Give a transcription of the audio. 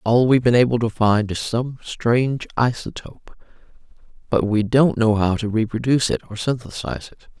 All we've been able to find is some strange isotope, but we don't know how to reproduce it or synthesize it.